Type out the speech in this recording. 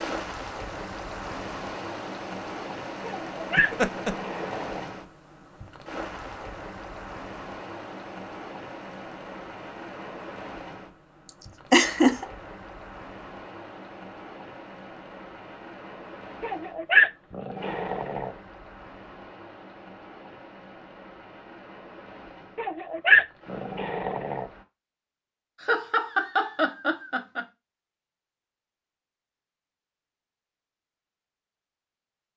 (no speech)